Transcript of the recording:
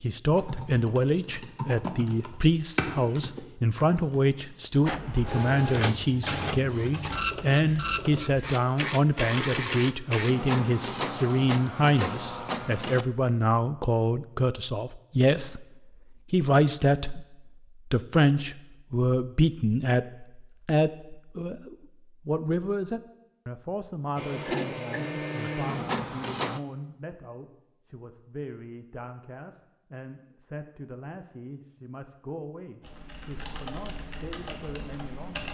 He stopped in the village at the priest's house, in front of which stood the commander-in-chief's carriage, and he sat down on the bench at the gate awaiting his Serene Highness, as everyone now called Kutuzov. Yes, he writes that the French were beaten at what river is it? When a foster mother came home and found that the moon let out, she was very downcast and said to the lassie she must go away. She could not stay with her any longer.